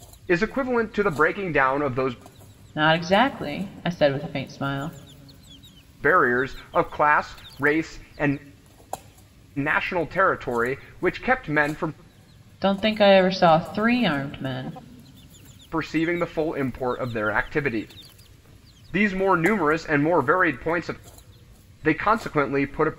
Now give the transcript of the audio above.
is equivalent to the breaking down of those... Not exactly, I said with a faint smile. ...barriers of class, race, and national territory which kept men from... Don't think I ever saw 3 armed men. ...perceiving the full import of their activity. These more numerous and more varied points of... They consequently put a